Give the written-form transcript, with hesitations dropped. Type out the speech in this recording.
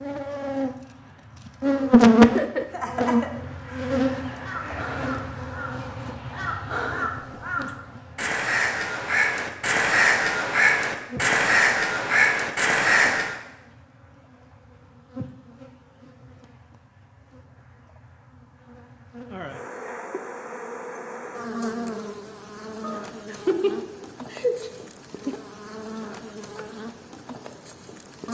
All right.